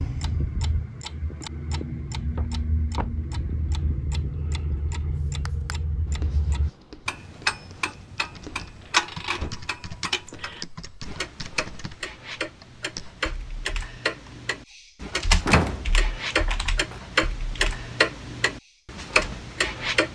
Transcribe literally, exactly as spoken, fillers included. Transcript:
(no speech)